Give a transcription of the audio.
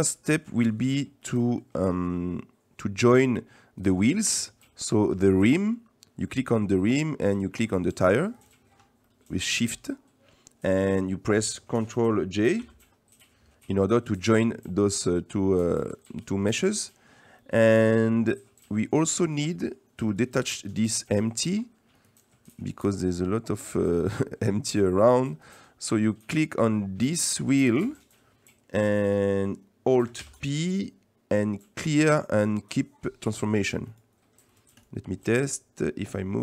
step will be to join the wheels. So the rim, you click on the rim and you click on the tire with Shift, and you press Ctrl J in order to join those two meshes. And we also need to detach this empty, because there's a lot of empty around. So you click on this wheel and Alt P and clear and keep transformation. Let me test if I move.